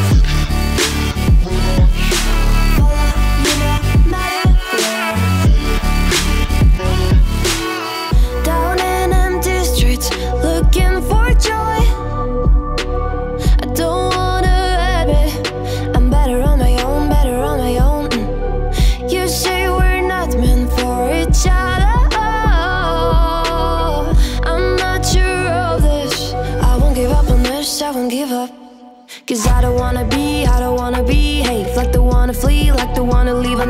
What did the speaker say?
Down in empty streets, looking for joy. I don't wanna admit I'm better on my own, better on my own. You say we're not meant for each other. I'm not sure of this. I won't give up on this, I won't give up. Cause I don't wanna be, hey, like the wanna flee, like the wanna leave.